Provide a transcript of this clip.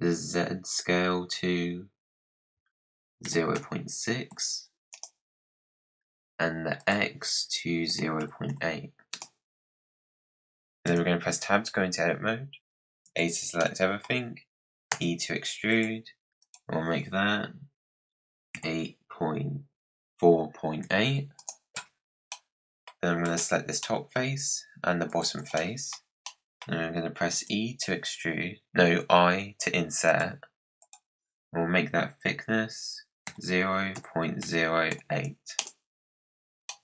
the Z scale to 0.6 and the X to 0.8. And then we're going to press Tab to go into edit mode, A to select everything, E to extrude, and we'll make that 4.8. Then I'm going to select this top face and the bottom face, and I'm going to press E to extrude, no, I to insert, and we'll make that thickness 0.08.